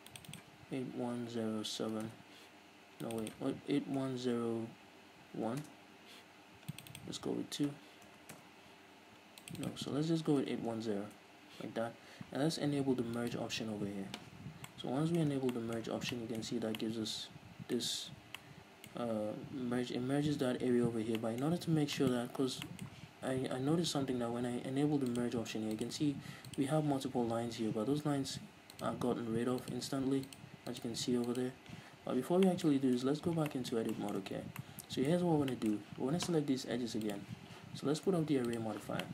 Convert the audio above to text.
8107. No wait, what? 8101. Let's go with 2. No, so let's just go with 810 like that, and let's enable the merge option over here. So once we enable the merge option, you can see that gives us this merge. It merges that area over here. But in order to make sure that, because I noticed something, that when I enable the merge option here, you can see we have multiple lines here, but those lines are gotten rid of instantly, as you can see over there. But before we actually do this, let's go back into edit mode. Okay, so here's what we're going to do. We're going to select these edges again. So let's put up the array modifier.